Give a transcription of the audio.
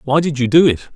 Why did you do it?